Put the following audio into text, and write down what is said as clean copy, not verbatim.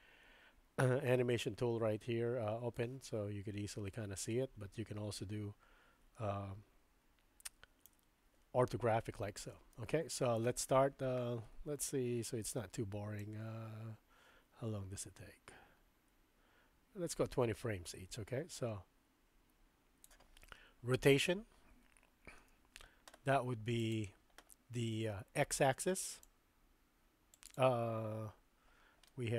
animation tool right here open, so you could easily kind of see it, but you can also do orthographic like so. Okay, so let's start. Let's see, so it's not too boring. How long does it take? Let's go 20 frames each. Okay, so rotation, that would be the x-axis. We